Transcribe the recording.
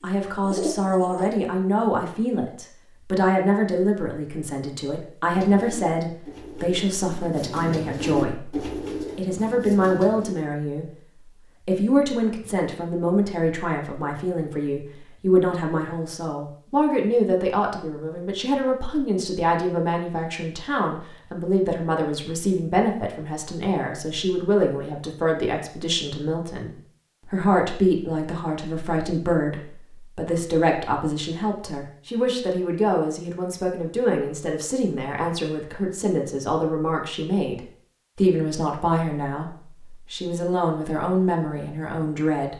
I have caused sorrow already. I know, I feel it. But I have never deliberately consented to it. I have never said, they shall suffer that I may have joy. It has never been my will to marry you. If you were to win consent from the momentary triumph of my feeling for you, you would not have my whole soul. Margaret knew that they ought to be removing, but she had a repugnance to the idea of a manufacturing town, and believed that her mother was receiving benefit from Heston Air, so she would willingly have deferred the expedition to Milton. Her heart beat like the heart of a frightened bird, but this direct opposition helped her. She wished that he would go, as he had once spoken of doing, instead of sitting there, answering with curt sentences all the remarks she made. Stephen was not by her now. She was alone with her own memory and her own dread.